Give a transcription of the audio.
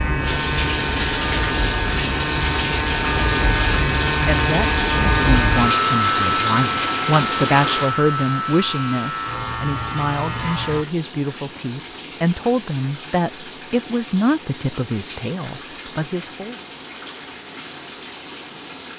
Everyone wants him to get drunk. Once the bachelor heard them wishing this, and he smiled and showed his beautiful teeth, and told them that it was not the tip of his tail, but his whole